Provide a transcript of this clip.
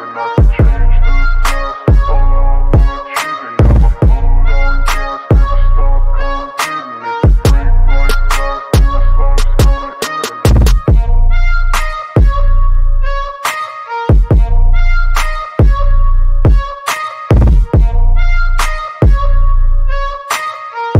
(no speech)